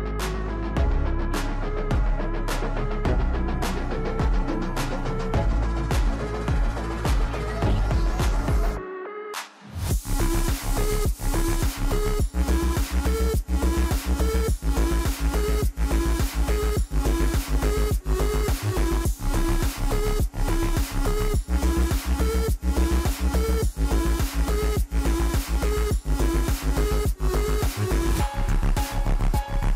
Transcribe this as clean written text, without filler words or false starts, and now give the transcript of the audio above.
(no speech)